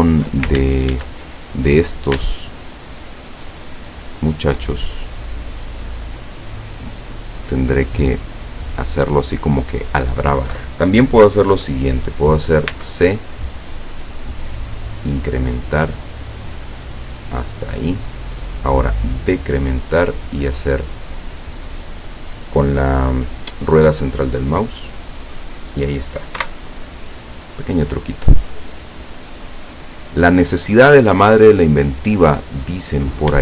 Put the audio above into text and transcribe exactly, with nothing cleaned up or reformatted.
de, de estos muchachos tendré que hacerlo así como que a la brava. También puedo hacer lo siguiente, puedo hacer C, incrementar hasta ahí, ahora decrementar y hacer con la rueda central del mouse, y ahí está, pequeño truquito. La necesidad es la madre de la inventiva, dicen por ahí.